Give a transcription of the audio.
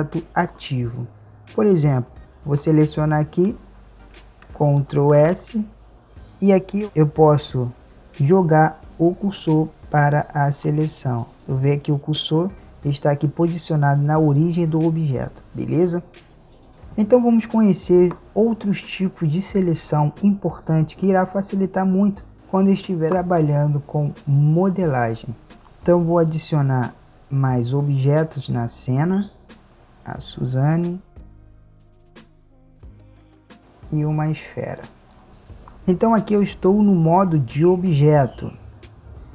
ativo. Por exemplo, vou selecionar aqui, Ctrl S, e aqui eu posso jogar o cursor para a seleção. Eu vejo que o cursor está aqui posicionado na origem do objeto, beleza? Então vamos conhecer outros tipos de seleção importante que irá facilitar muito quando estiver trabalhando com modelagem. Então vou adicionar mais objetos na cena, a Suzane e uma esfera. Então aqui eu estou no modo de objeto.